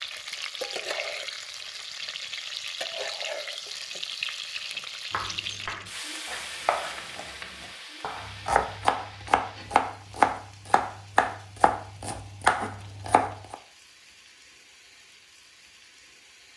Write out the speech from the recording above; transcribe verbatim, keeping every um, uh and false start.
(no speech)